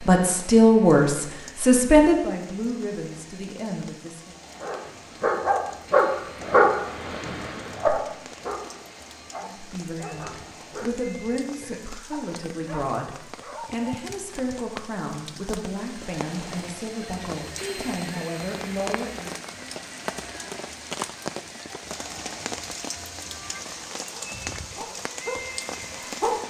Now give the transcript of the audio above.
But still worse, suspended by blue ribbons to the end of this. With a brim superlatively broad, and a hemispherical crown with a black band and a silver buckle, two-time, however, lower.